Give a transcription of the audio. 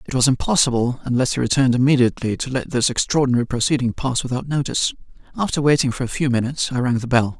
It was impossible, unless he returned immediately, to let this extraordinary proceeding pass without notice. After waiting for a few minutes, I rang the bell.